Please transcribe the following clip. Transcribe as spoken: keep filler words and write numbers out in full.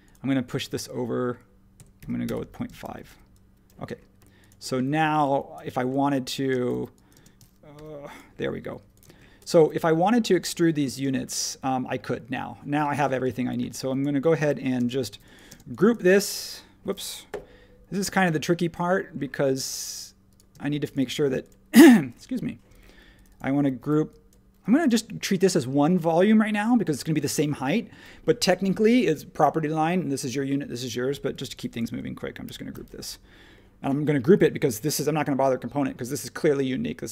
I'm going to push this over. I'm going to go with zero point five. Okay. So now if I wanted to, uh, there we go. So if I wanted to extrude these units, um, I could now. Now I have everything I need. So I'm going to go ahead and just group this. Whoops. This is kind of the tricky part because I need to make sure that, excuse me, I want to group. I'm going to just treat this as one volume right now because it's going to be the same height. But technically it's property line. And this is your unit. This is yours. But just to keep things moving quick, I'm just going to group this. And I'm going to group it because this is, I'm not going to bother component because this is clearly unique. This